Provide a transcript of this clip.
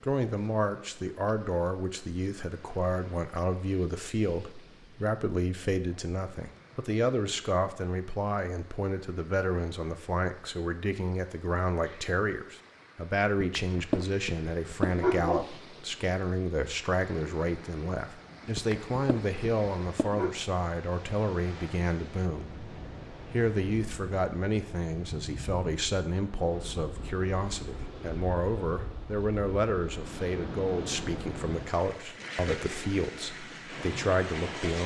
During the march, the ardor which the youth had acquired when out of view of the field rapidly faded to nothing. But the others scoffed in reply and pointed to the veterans on the flanks who were digging at the ground like terriers. A battery changed position at a frantic gallop, scattering the stragglers right and left. As they climbed the hill on the farther side, artillery began to boom. Here the youth forgot many things as he felt a sudden impulse of curiosity, and moreover, there were no letters of faded gold speaking from the colors of the fields. They tried to look beyond.